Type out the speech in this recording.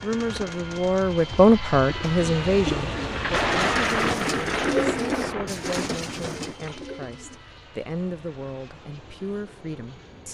Rumors of the war with Bonaparte and his invasion the same sort of resolution of the Antichrist, the end of the world, and pure freedom.